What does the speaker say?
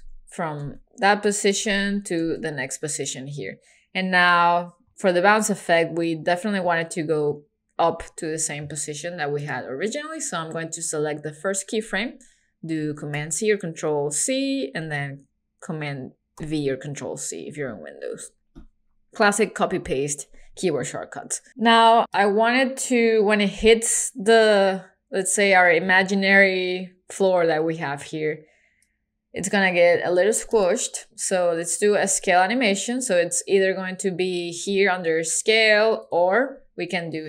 from that position to the next position here. And now for the bounce effect, we definitely wanted to go up to the same position that we had originally. So I'm going to select the first keyframe, do Command C or Control C, and then Command V or Control C if you're in Windows. Classic copy paste keyboard shortcuts. Now I wanted to, when it hits the, let's say our imaginary floor that we have here, it's gonna get a little squished. So let's do a scale animation. So it's either going to be here under scale, or we can do